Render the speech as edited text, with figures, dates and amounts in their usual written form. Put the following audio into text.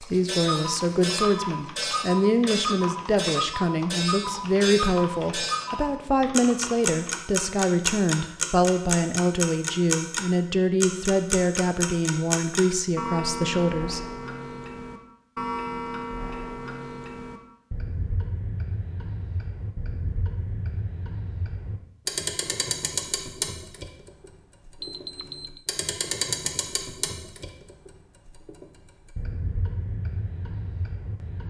These royalists are good swordsmen, and the Englishman is devilish cunning and looks very powerful. About 5 minutes later, Deskai returned, followed by an elderly Jew in a dirty, threadbare gabardine worn greasy across the shoulders.